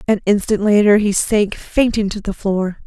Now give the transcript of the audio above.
An instant later, he sank fainting to the floor.